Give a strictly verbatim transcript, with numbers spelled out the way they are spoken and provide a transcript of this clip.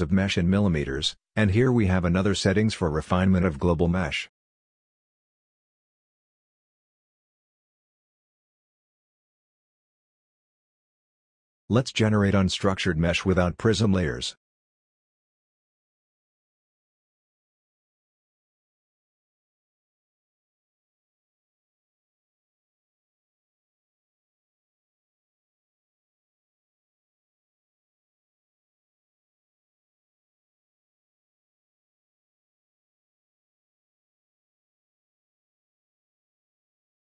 of mesh in millimeters, and here we have another settings for refinement of global mesh. Let's generate unstructured mesh without prism layers.